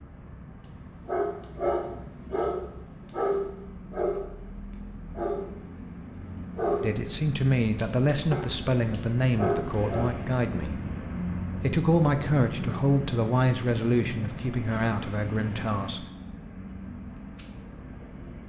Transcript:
It seemed to me that the lesson of the spelling of the name of the court might guide me. It took all my courage to hold to the wise resolution of keeping her out of her grim task.